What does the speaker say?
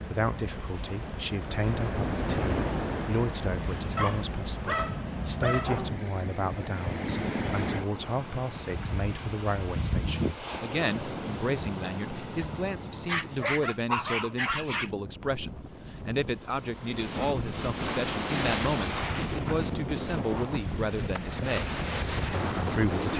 Without difficulty she obtained her cup of tea, loitered over it as long as possible, stayed yet a while about the Downs, and towards 6:30 made for the railway station. Again embracing Lanyard, his glance seemed devoid of any sort of intelligible expression, and if its object needed all his self-possession in that moment, it was to dissemble relief rather than dismay. "I drew his attention